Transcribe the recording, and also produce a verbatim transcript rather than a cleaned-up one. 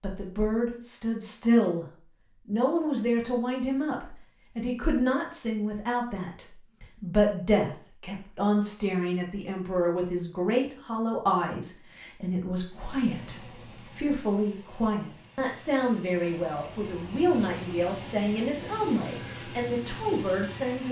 But the bird stood still. No one was there to wind him up, and he could not sing without that. But Death kept on staring at the emperor with his great hollow eyes, and it was quiet, fearfully quiet. Not sound very well, for the real nightingale sang in its own way, and the toy bird sang